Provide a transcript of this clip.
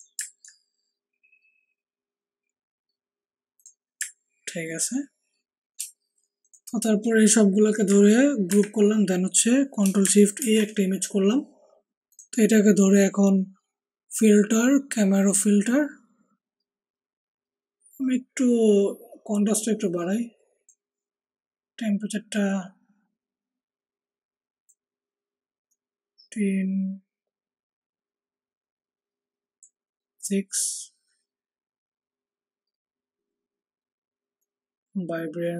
ঠিক আছে। তো তারপর এই সবগুলোকে ধরে গ্রুপ করলাম, দেন হচ্ছে Ctrl+Shift+A একটা ইমেজ করলাম। তো এটাকে ধরে এখন ফিল্টার, ক্যামেরা ফিল্টার, আমি একটু কন্ট্রাস্টটা একটু বাড়াই, টেম্পারেচারটা 10.6, ভাইব্রেন্স